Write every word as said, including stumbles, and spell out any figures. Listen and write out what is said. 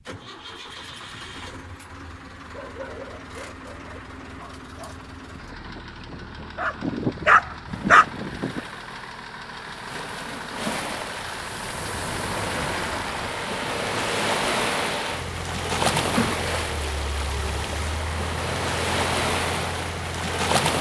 (no speech)